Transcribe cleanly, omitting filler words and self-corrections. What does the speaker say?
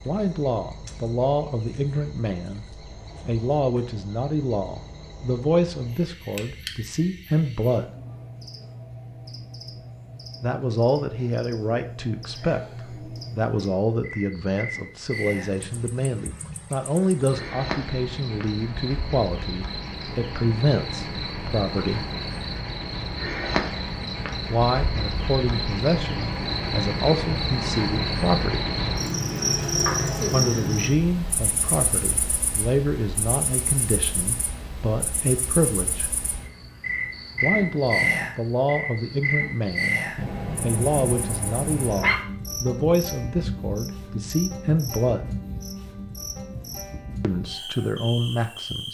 Wise law, the law of the ignorant man, a law which is not a law, the voice of discord, deceit, and blood. That was all that he had a right to expect. That was all that the advance of civilization demanded. Not only does occupation lead to equality, it prevents property. Why an according possession, as it also conceded property. Under the regime of property, labor is not a condition, but a privilege. Wise law, the law of the ignorant man, a law which is not a law, the voice of discord, deceit, and blood. To their own maxims.